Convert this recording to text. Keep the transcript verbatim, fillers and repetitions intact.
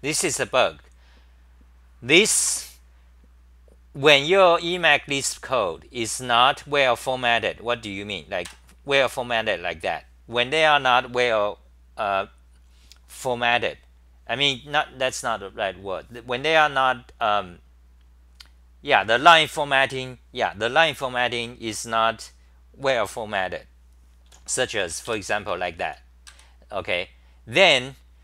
This is a bug. This, when your Emacs Lisp code is not well formatted, what do you mean? Like well formatted like that? When they are not well uh, formatted, I mean, not that's not the right word. When they are not, um, yeah, the line formatting, yeah, the line formatting is not well formatted, such as, for example, like that. Okay, then